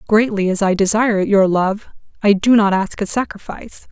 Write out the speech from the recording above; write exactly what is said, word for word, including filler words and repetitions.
Greatly as I desire your love, I do not ask a sacrifice.